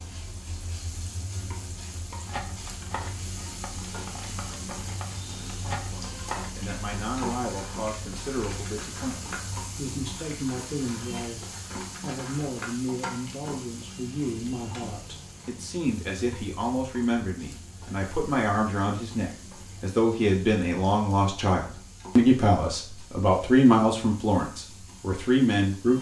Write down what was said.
And that my non-arrival caused considerable disappointment. It is mistaken my feelings I have more than mere indulgence for you in my heart. It seemed as if he almost remembered me, and I put my arms around his neck, as though he had been a long-lost child. Carnegie Palace, about 3 miles from Florence, where 3 men grouped